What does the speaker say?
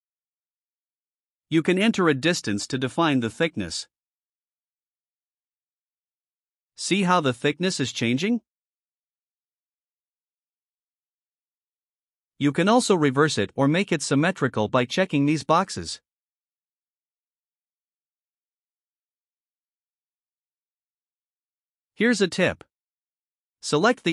You can enter a distance to define the thickness. See how the thickness is changing? You can also reverse it or make it symmetrical by checking these boxes. Here's a tip. Select the